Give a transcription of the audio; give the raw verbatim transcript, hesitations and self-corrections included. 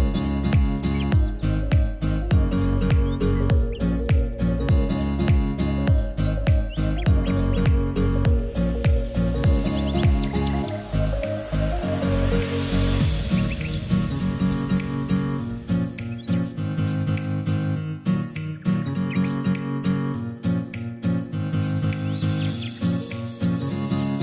(no speech)